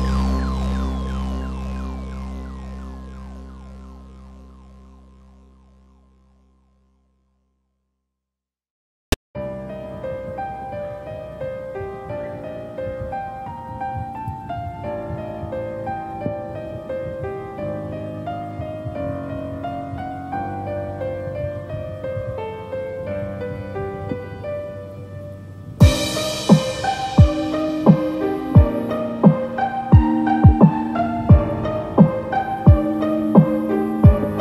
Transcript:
(no speech)